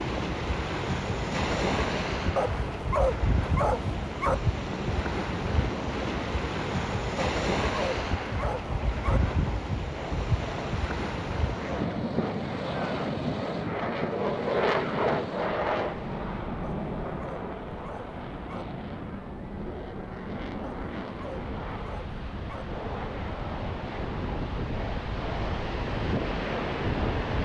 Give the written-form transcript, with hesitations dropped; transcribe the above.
(no speech)